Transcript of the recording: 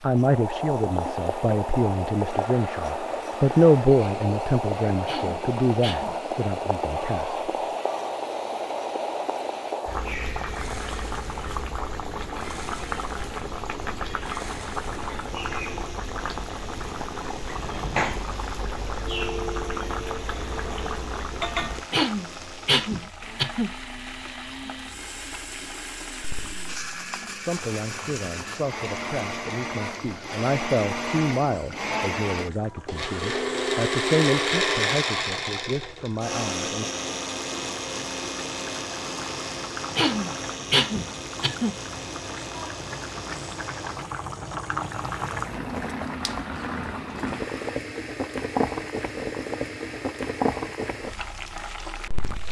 I might have shielded myself by appealing to Mr. Grimshaw, but no boy in the Temple Grammar School could do that without leaving caste. Something I stood on struck with a crash beneath my feet, and I fell 2 miles, as nearly as I could compute it. At the same instant, the handkerchief was whisked from my eyes